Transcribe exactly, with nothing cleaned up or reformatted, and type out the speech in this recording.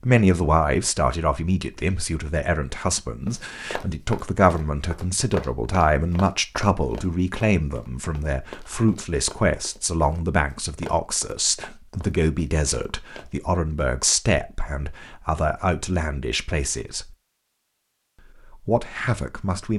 Many of the wives started off immediately in pursuit of their errant husbands, and it took the government a considerable time and much trouble to reclaim them from their fruitless quests along the banks of the Oxus, the Gobi Desert, the Orenburg Steppe, and other outlandish places. What havoc must we